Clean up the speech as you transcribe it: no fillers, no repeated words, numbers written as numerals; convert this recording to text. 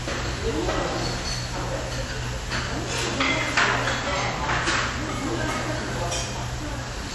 (no speech)